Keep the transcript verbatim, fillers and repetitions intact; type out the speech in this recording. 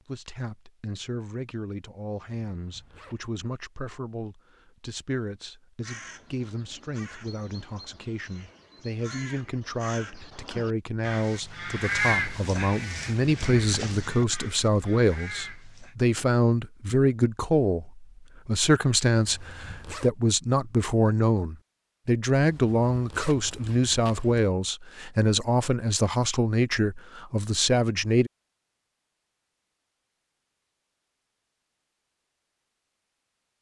was tapped and served regularly to all hands, which was much preferable to spirits, as it gave them strength without intoxication. They have even contrived to carry canals to the top of a mountain. In many places of the coast of South Wales, they found very good coal, a circumstance that was not before known. They dragged along the coast of New South Wales, and as often as the hostile nature of the savage natives